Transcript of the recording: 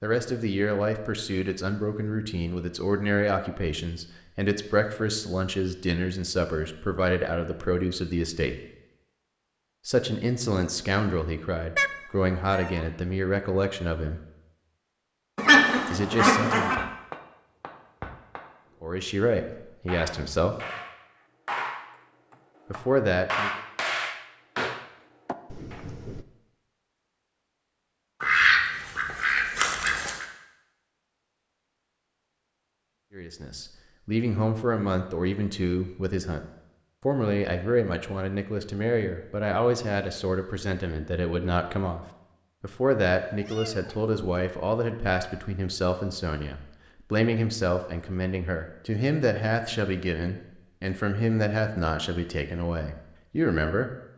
The rest of the year, life pursued its unbroken routine with its ordinary occupations and its breakfasts, lunches, dinners, and suppers provided out of the produce of the estate. "Such an insolent scoundrel!" he cried, growing hot again at the mere recollection of him. "Is it just something... or is she right?" he asked himself. Before that... seriousness, leaving home for a month or even 2 with his hunt. Formerly, I very much wanted Nicholas to marry her, but I always had a sort of presentiment that it would not come off. Before that, Nicholas had told his wife all that had passed between himself and Sonia, blaming himself and commending her. "To him that hath shall be given, and from him that hath not shall be taken away." You remember.